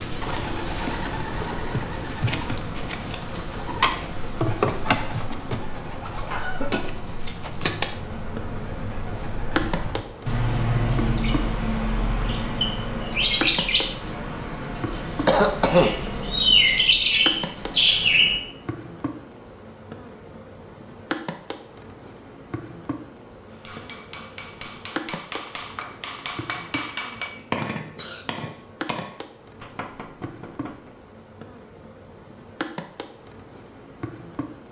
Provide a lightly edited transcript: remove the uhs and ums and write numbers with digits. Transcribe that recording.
(no speech)